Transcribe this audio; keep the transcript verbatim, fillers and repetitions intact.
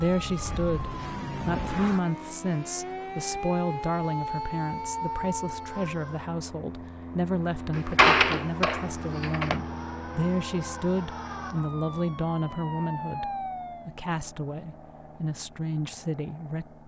There she stood, not three months since, the spoiled darling of her parents, the priceless treasure of the household, never left unprotected, never trusted alone. There she stood in the lovely dawn of her womanhood, a castaway in a strange city, wrecked